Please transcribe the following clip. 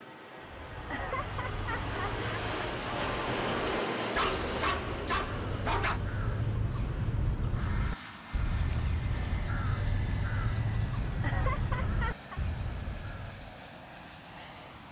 (no speech)